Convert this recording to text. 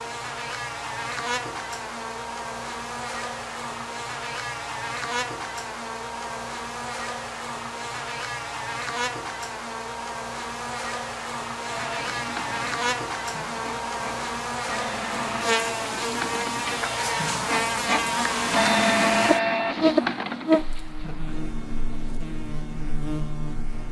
(no speech)